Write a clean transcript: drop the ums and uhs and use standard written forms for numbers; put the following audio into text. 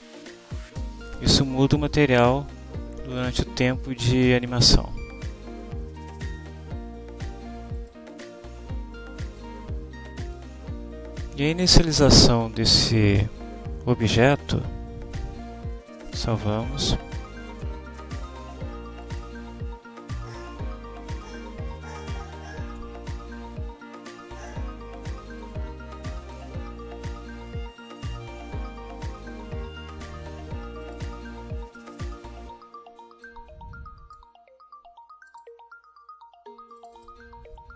Isso muda o material durante o tempo de animação. E a inicialização desse objeto, salvamos.